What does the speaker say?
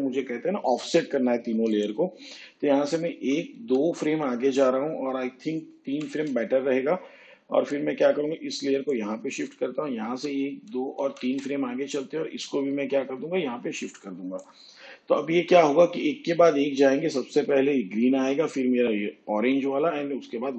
मुझे कहते हैं ना ऑफसेट करना है तीनों लेयर को। तो यहाँ से मैं 1-2 फ्रेम आगे जा रहा हूँ और आई थिंक 3 फ्रेम बेटर रहेगा। और फिर मैं क्या करूँगा, इस लेयर को यहाँ पे शिफ्ट करता हूँ, यहाँ से 1-2 और 3 फ्रेम आगे चलते हैं और इसको भी मैं क्या कर दूंगा, यहाँ पे शिफ्ट कर दूंगा। तो अब ये क्या होगा कि एक के बाद एक जाएंगे, सबसे पहले ग्रीन आएगा, फिर मेरा ये ऑरेंज वाला एंड उसके बाद